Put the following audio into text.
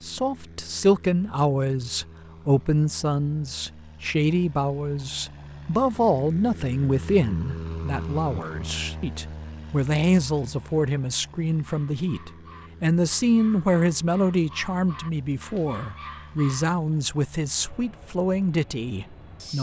Soft silken hours, open suns, shady bowers, 'Bove all, nothing within that lower's seat, Where the hazels afford him a screen from the heat, And the scene where his melody charmed me before Resounds with his sweet flowing ditty no